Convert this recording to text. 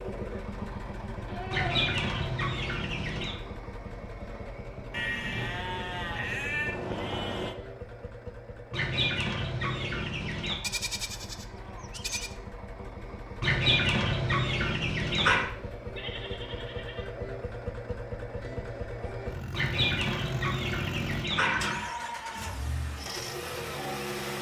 (no speech)